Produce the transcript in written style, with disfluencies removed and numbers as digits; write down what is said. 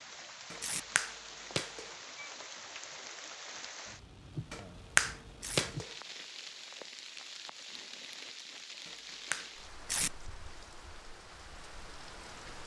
(no speech)